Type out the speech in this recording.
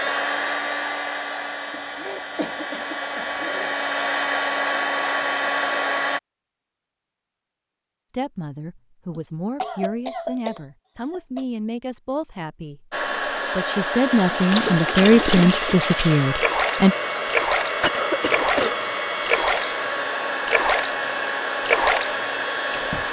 Stepmother, who was more furious than ever, "Come with me and make us both happy." But she said nothing, and the fairy prince disappeared.